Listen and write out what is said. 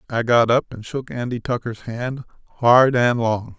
I got up and shook Andy Tucker's hand hard and long.